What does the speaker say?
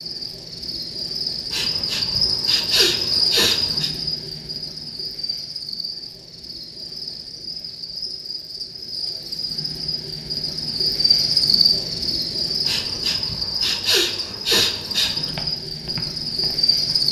(no speech)